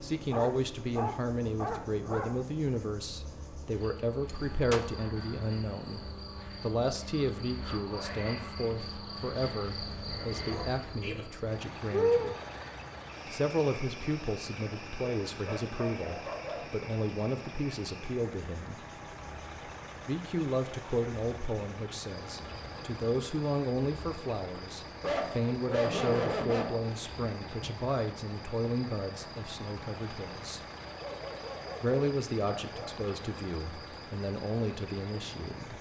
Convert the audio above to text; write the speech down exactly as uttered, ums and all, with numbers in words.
Seeking always to be in harmony with the great rhythm of the universe, they were ever prepared to enter the unknown. The last T of Rikiu will stand forth forever as the acme of tragic grandeur. Several of his pupils submitted plays for his approval, but only one of the pieces appealed to him. Rikiu loved to quote an old poem which says, "To those who long only for flowers, fain would I show the full-blown spring which abides in the toiling buds of snow-covered hills." Rarely was the object exposed to view, and then only to the initiated.